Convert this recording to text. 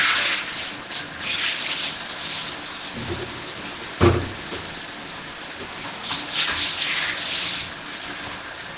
(no speech)